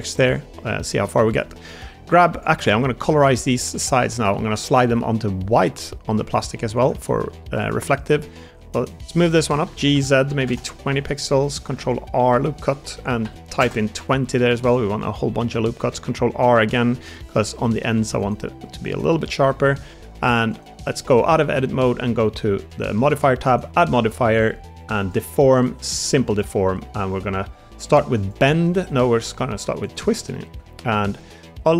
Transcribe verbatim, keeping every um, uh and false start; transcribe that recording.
there. Uh, see how far we get. Grab, actually, I'm going to colorize these sides now. I'm going to slide them onto white on the plastic as well for uh, reflective. Let's move this one up. G Z, maybe twenty pixels. Control R, loop cut, and type in twenty there as well. We want a whole bunch of loop cuts. Control R again, because on the ends I want it to be a little bit sharper. And let's go out of edit mode and go to the modifier tab, add modifier, and deform, simple deform. And we're going to start with bend. No, we're going to start with twisting it. And a